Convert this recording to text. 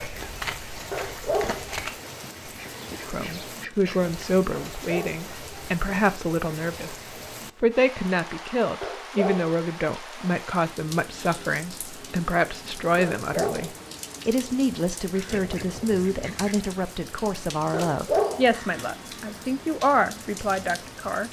Crone, who had grown sober, was waiting, and perhaps a little nervous, for they could not be killed, even though Rhuggedo might cause them much suffering, and perhaps destroy them utterly. It is needless to refer to the smooth and uninterrupted course of our love. Yes, my love, I think you are, replied Dr. Carr.